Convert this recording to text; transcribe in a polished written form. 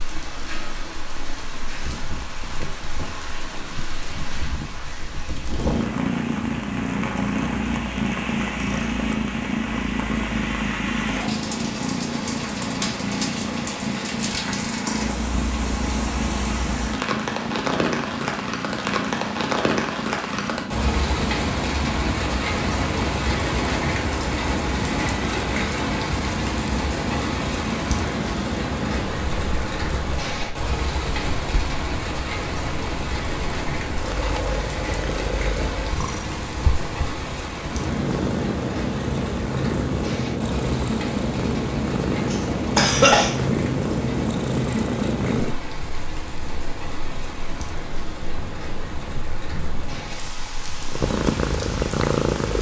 (no speech)